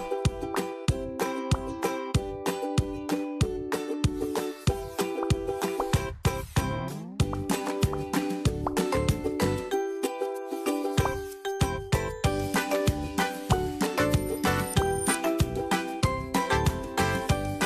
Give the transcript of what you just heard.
(no speech)